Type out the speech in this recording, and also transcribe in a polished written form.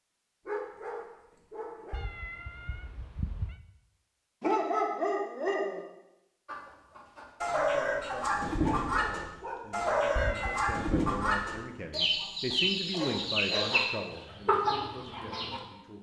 They seem to be linked by a bond of trouble.